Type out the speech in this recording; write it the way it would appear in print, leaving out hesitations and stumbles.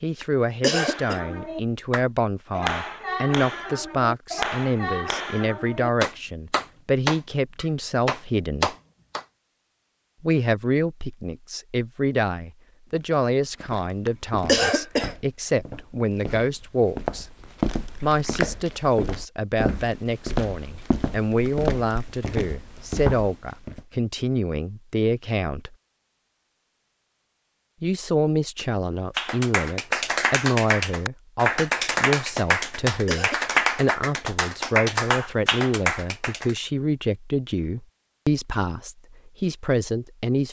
He threw a heavy stone into our bonfire and knocked the sparks and embers in every direction, but he kept himself hidden. We have real picnics every day, the jolliest kind of times, except when the ghost walks. My sister told us about that next morning, and we all laughed at her, said Olga, continuing the account. You saw Miss Challoner in Lenox, admired her, offered yourself to her, and afterwards wrote her a threatening letter because she rejected you. He's past, he's present, and he's